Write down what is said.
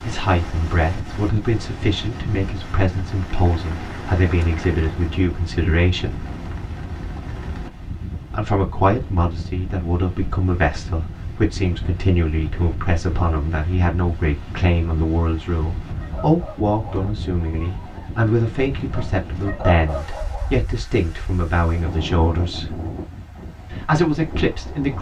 His height and breadth would have been sufficient to make his presence imposing had they been exhibited with due consideration, and from a quiet modesty that would have become a vestal, which seems continually to impress upon him that he had no great claim on the world's rule, Oak walked unassumingly, and with a faintly perceptible bend, yet distinct from a bowing of the shoulders, as it was eclipsed in the